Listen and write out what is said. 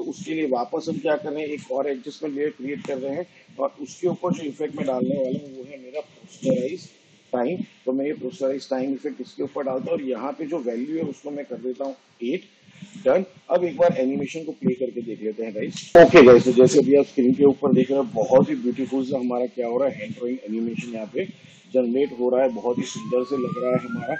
उसके लिए वापस हम क्या कर रहे हैं, एक और एडजस्टमेंट लेयर क्रिएट कर रहे हैं और उसके ऊपर जो इफेक्ट मैं डालने वाला हूँ वो है मेरा पोस्टराइज टाइम। तो मैं ये पोस्टराइज टाइम इफेक्ट इसके ऊपर डालता हूँ और यहाँ पे जो वैल्यू है उसको मैं कर देता हूँ 8। डन। अब एक बार एनिमेशन को प्ले करके देख लेते हैं गाइस। ओके गाइस, तो जैसे अभी आप स्क्रीन के ऊपर देख रहे हैं बहुत ही ब्यूटीफुल सा हमारा क्या हो रहा है, हैंड ड्रॉइंग एनिमेशन यहाँ पे जनरेट हो रहा है। बहुत ही सुंदर से लग रहा है हमारा